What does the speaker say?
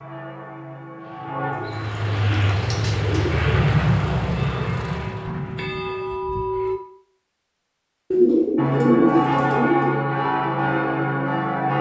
(no speech)